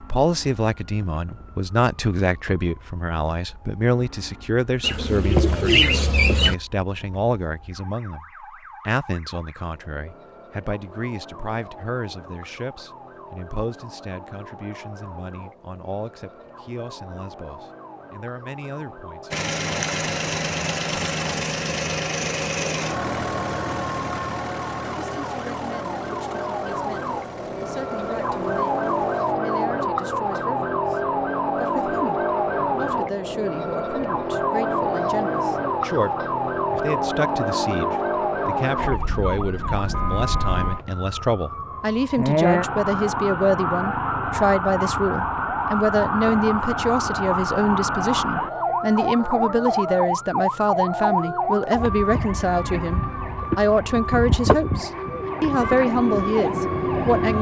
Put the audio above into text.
The policy of Lacedaemon was not to exact tribute from her allies, but merely to secure their subservience to her neighbors by establishing oligarchies among them. Athens, on the contrary, had by degrees deprived hers of their ships, and imposed instead contributions in money on all except Chios and Lesbos. And there are many other points. Surely who are prudent, grateful, and generous. In short, if they had stuck to the siege, the capture of Troy would have cost them less time and less trouble. I leave him to judge whether his be a worthy one, tried by this rule, and whether, knowing the impetuosity of his own disposition, and the improbability there is that my father and family will ever be reconciled to him, I ought to encourage his hopes. See how very humble he is, what